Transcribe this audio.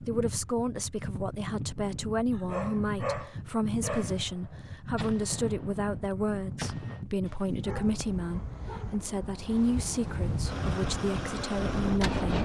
They would have scorned to speak of what they had to bear to anyone who might, from his position, have understood it without their words, been appointed a committee man, and said that he knew secrets of which the Exeter knew nothing.